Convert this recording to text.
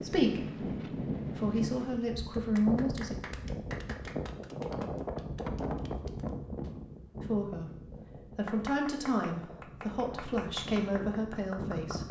Speak! For he saw her lips quivering almost as if for her, and from time to time the hot flash came over her pale face.